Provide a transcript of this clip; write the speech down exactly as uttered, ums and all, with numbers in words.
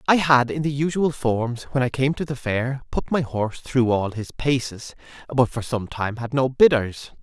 I had, in the usual forms, when I came to the fair, put my horse through all his paces, but for some time had no bidders.